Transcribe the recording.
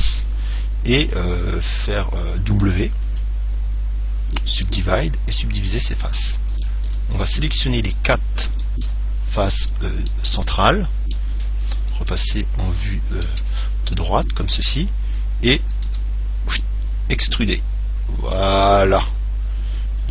X et faire W, subdivide, et subdiviser ces faces. On va sélectionner les 4 faces centrales, repasser en vue de droite comme ceci, et extruder. Voilà.